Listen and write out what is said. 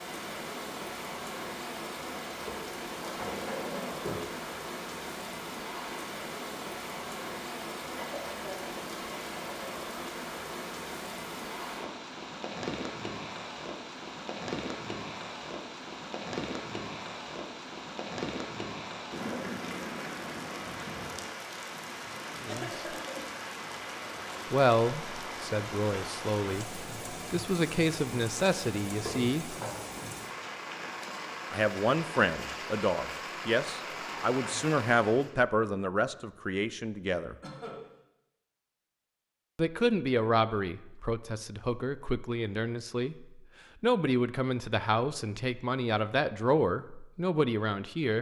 Well, said Roy slowly, this was a case of necessity, you see. I have one friend, a dog. Yes, I would sooner have Old Pepper than the rest of creation together. It couldn't be a robbery, protested Hooker quickly and earnestly. Nobody would come into the house and take money out of that drawer. Nobody around here.